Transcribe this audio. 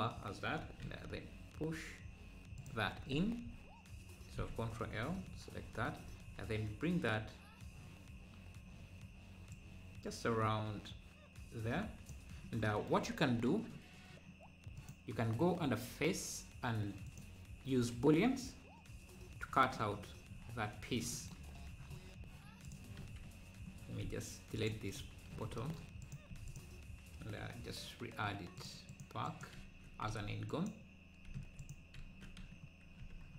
as that, then push that in. So Ctrl L, select that, and then bring that just around there. And what you can do, you can go under face and use booleans to cut out that piece. Let me just delete this bottom and just re-add it back as an endgame.